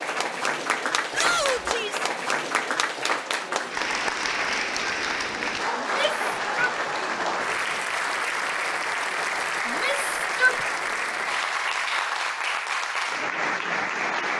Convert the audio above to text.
(no speech)